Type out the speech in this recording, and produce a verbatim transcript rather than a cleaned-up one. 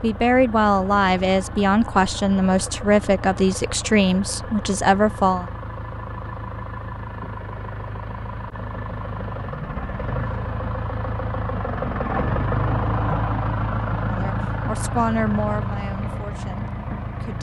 Be buried while alive is, beyond question, the most terrific of these extremes which has ever fallen. Or squander more of my own fortune.